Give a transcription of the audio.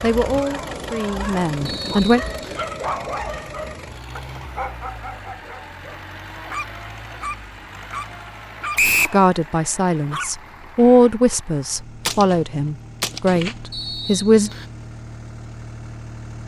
They were all free men, and when... guarded by silence, awed whispers followed him. Great, his wisdom...